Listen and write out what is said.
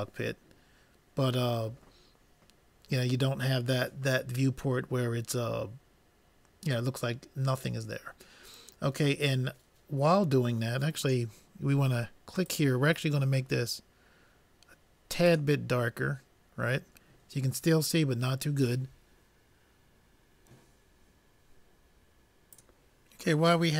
cockpit, but you know, you don't have that viewport where it's you know, it looks like nothing is there. Okay, and while doing that, actually we want to click here. We're actually going to make this a tad bit darker, right? So you can still see, but not too good. Okay, while we